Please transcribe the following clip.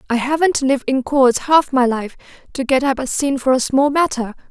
I haven't lived in courts half my life to get up a scene for a small matter